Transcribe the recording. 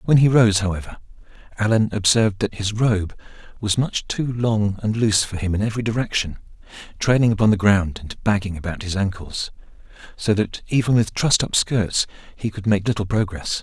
When he rose, however, Alan observed that his robe was much too long and loose for him in every direction, trailing upon the ground and bagging about his ankles, so that even with trussed-up skirts he could make little progress.